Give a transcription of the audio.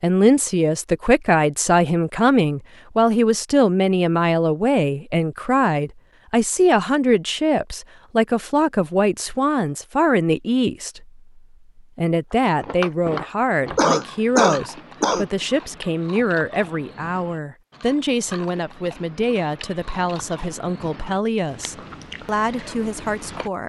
and Lynceus the quick-eyed saw him coming while he was still many a mile away, and cried, "I see 100 ships, like a flock of white swans, far in the east." And at that they rowed hard, like heroes, but the ships came nearer every hour. Then Jason went up with Medea to the palace of his uncle Peleus, glad to his heart's core.